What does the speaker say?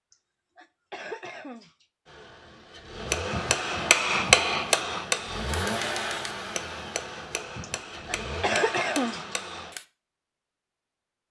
(no speech)